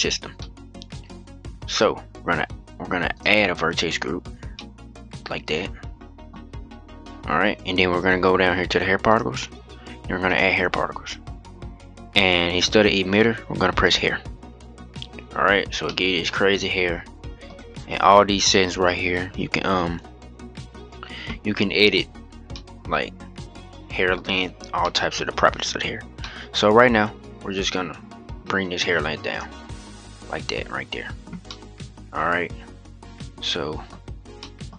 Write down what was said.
system. So we're gonna add a vertex group like that. Alright, and then we're gonna go down here to the hair particles, and we're gonna add hair particles. And instead of emitter, we're gonna press hair. Alright, so it gives this crazy hair. And all these settings right here, you can edit like hair length, all types of the properties of the hair. So right now we're just gonna bring this hair length down like that right there. Alright, so